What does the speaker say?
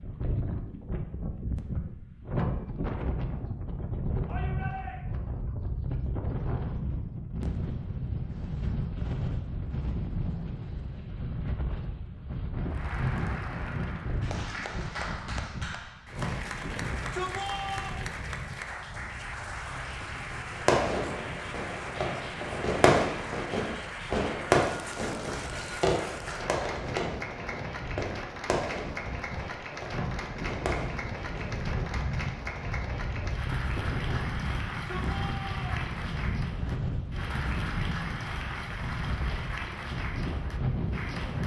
(no speech)